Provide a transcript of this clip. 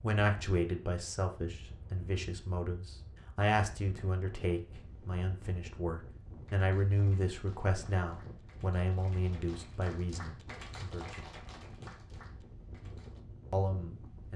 when actuated by selfish and vicious motives. I asked you to undertake my unfinished work, and I renew this request now, when I am only induced by reason and virtue.